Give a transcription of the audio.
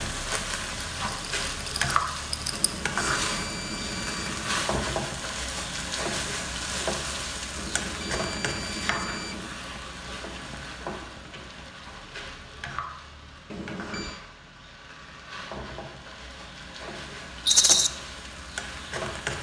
(no speech)